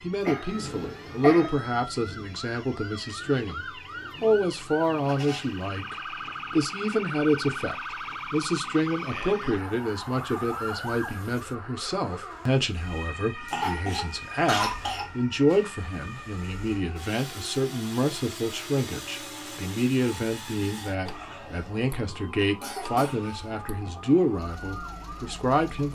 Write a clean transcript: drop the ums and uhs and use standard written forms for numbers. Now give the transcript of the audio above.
He met her peacefully, a little perhaps as an example to Mrs. Stringham. Oh, as far on as you like. This even had its effect. Mrs. Stringham appropriated as much of it as might be meant for herself. Pension, however, we hasten to add, enjoyed for him, in the immediate event, a certain merciful shrinkage. The immediate event being that, at Lancaster Gate, 5 minutes after his due arrival, prescribed him